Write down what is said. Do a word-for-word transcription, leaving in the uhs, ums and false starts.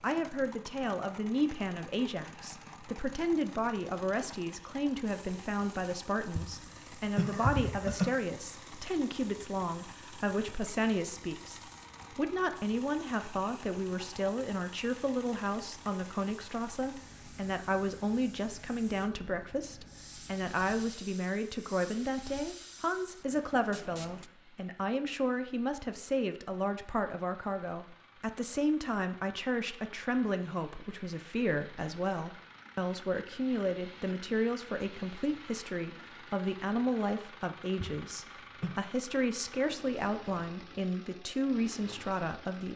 I have heard the tale of the knee-pan of Ajax. The pretended body of Orestes claimed to have been found by the Spartans, and of the body of Asterius, ten cubits long, of which Pausanias speaks. Would not anyone have thought that we were still in our cheerful little house on the Königstrasse, and that I was only just coming down to breakfast, and that I was to be married to Gräuben that day? Hans is a clever fellow, and I am sure he must have saved a large part of our cargo. At the same time I cherished a trembling hope, which was a fear as well. Else were accumulated the materials for a complete history of the animal life of ages, a history scarcely outlined in the two recent strata of the